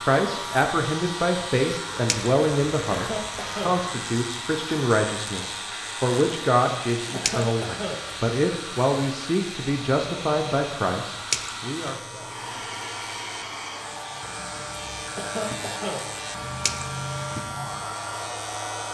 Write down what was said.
Christ, apprehended by faith and dwelling in the heart, constitutes Christian righteousness, for which God gives eternal life. But if, while we seek to be justified by Christ, we are...